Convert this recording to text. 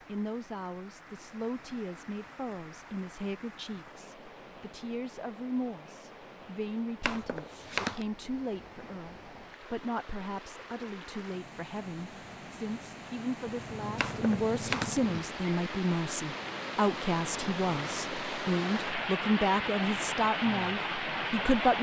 In those hours the slow tears made furrows in his haggard cheeks, the tears of remorse, vain repentance, that came too late for Earth, but not perhaps utterly too late for Heaven, since even for this last and worst of sinners there might be mercy. Outcast he was, and, looking back at his start in life, he could but